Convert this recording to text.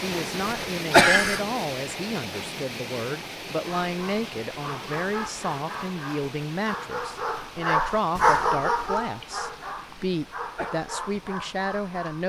He was not in a bed at all, as he understood the word, but lying naked on a very soft and yielding mattress, in a trough of dark glass. Beat, that sweeping shadow had a